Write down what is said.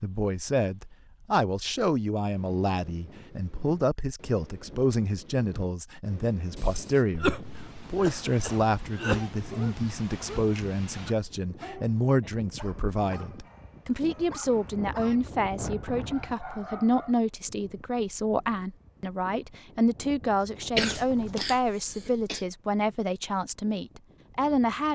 The boy said, "I will show you I am a laddie," and pulled up his kilt, exposing his genitals and then his posterior. Boisterous laughter greeted this indecent exposure and suggestion, and more drinks were provided. Completely absorbed in their own affairs, the approaching couple had not noticed either Grace or Anne arrive, and the two girls exchanged only the barest civilities whenever they chanced to meet. Eleanor had